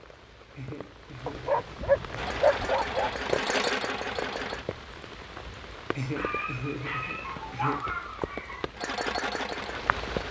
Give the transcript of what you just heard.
(no speech)